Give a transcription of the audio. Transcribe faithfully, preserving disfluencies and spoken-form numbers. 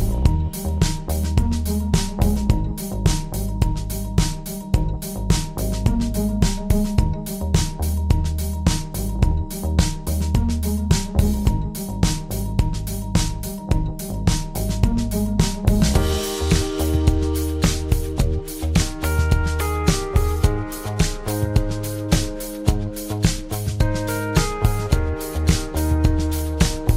(no speech)